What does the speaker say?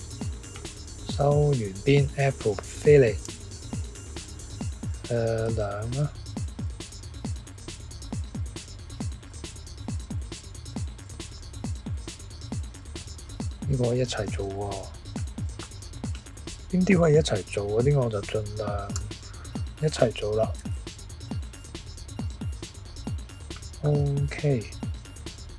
收完邊 Apple 飛嚟兩啦。呢個一齊做喎，邊啲可以一齊做嗰啲我就盡量一齊做啦。OK。